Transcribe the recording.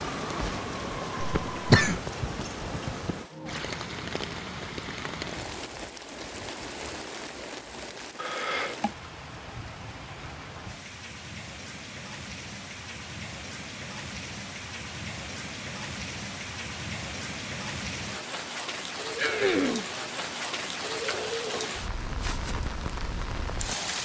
(no speech)